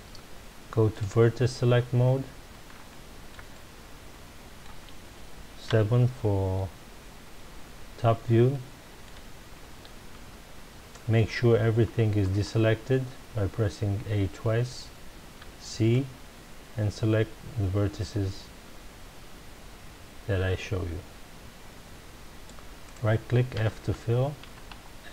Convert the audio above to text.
Go to vertex select mode, 7 for top view. Make sure everything is deselected by pressing A twice, C, and select the vertices that I show you. Right click F to fill,